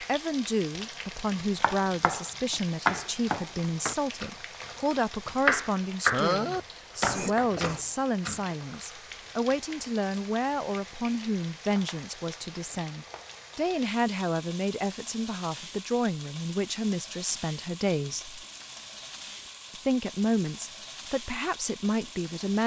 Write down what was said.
Evan Dhu, upon whose brow the suspicion that his chief had been insulted, pulled up a corresponding stool, swelled in sullen silence, awaiting to learn where or upon whom vengeance was to descend. Jane had, however, made efforts in behalf of the drawing-room in which her mistress spent her days. Think at moments that perhaps it might be that a man